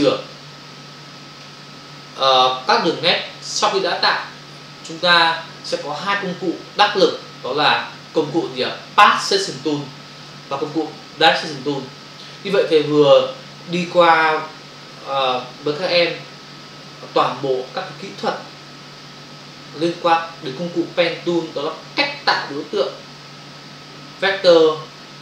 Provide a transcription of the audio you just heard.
các đường nét sau khi đã tạo, chúng ta sẽ có hai công cụ đắc lực, đó là công cụ Path Selection Tool và công cụ Direct Selection Tool. Như vậy thầy vừa đi qua với các em toàn bộ các kỹ thuật liên quan đến công cụ Pen Tool, đó là cách tạo đối tượng vector